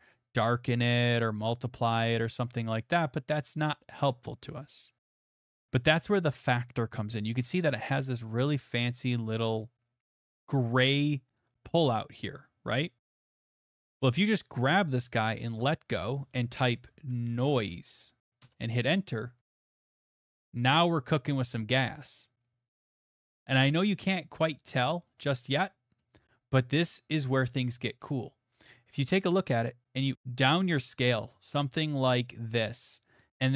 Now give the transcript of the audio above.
darken it or multiply it or something like that, but that's not helpful to us. But that's where the factor comes in. You can see that it has this really fancy little gray pullout here, right? Well, if you just grab this guy and let go and type noise and hit enter, now we're cooking with some gas. And I know you can't quite tell just yet, but this is where things get cool. If you take a look at it and you down your scale, something like this,